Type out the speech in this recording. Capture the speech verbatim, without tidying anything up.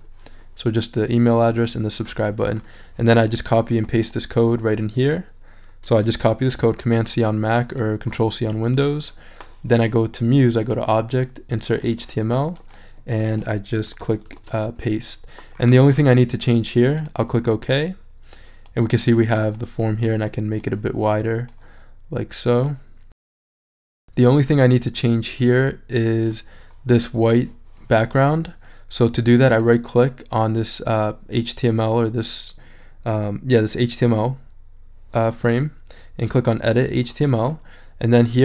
So just the email address and the subscribe button. And then I just copy and paste this code right in here. So I just copy this code, Command C on Mac or Control C on Windows. Then I go to Muse, I go to Object, insert H T M L, and I just click uh, paste. And the only thing I need to change here, I'll click OK. And we can see we have the form here, and I can make it a bit wider, like so. The only thing I need to change here is this white background. So to do that, I right click on this uh, H T M L or this, um, yeah, this H T M L uh, frame, and click on Edit H T M L. And then here